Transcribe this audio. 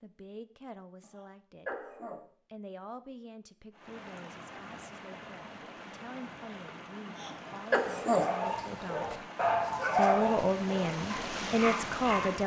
The big kettle was selected, and they all began to pick blueberries as fast as they could, telling Penny all about the dog, the little old man, and it's called a